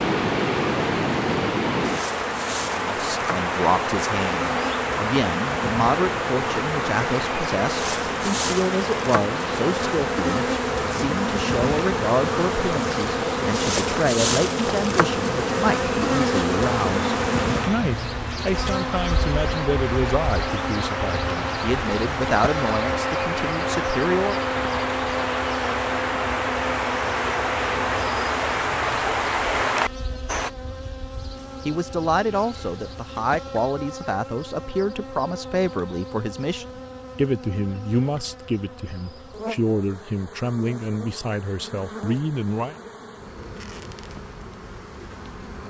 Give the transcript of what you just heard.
and dropped his hand. Again, the moderate fortune which Athos possessed, concealed as it was so skilfully, seemed to show a regard for appearances and to betray a latent ambition which might be easily aroused. "Nice. I sometimes imagined that it was I who crucified him," he admitted without annoyance the continued superiority. He was delighted also that the high qualities of Athos appeared to promise favorably for his mission. "Give it to him, you must give it to him," she ordered him, trembling and beside herself. "Read and write."